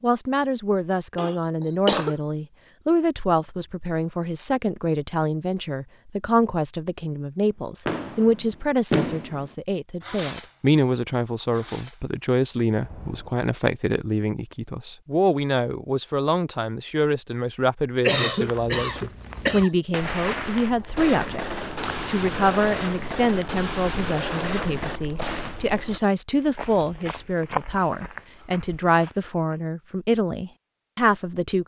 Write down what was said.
Whilst matters were thus going on in the north of Italy, Louis XII was preparing for his second great Italian venture, the conquest of the Kingdom of Naples, in which his predecessor Charles VIII had failed. Mina was a trifle sorrowful, but the joyous Lina was quite unaffected at leaving Iquitos. War, we know, was for a long time the surest and most rapid vehicle of civilization. When he became pope, he had three objects: to recover and extend the temporal possessions of the papacy, to exercise to the full his spiritual power, and to drive the foreigner from Italy. Half of the two